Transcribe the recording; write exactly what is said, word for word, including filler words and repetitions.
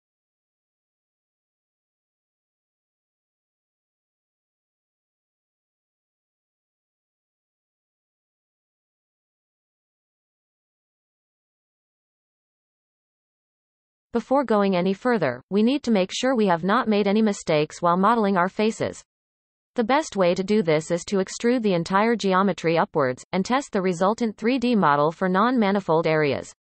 Before going any further, we need to make sure we have not made any mistakes while modeling our faces. The best way to do this is to extrude the entire geometry upwards, and test the resultant three D model for non-manifold areas.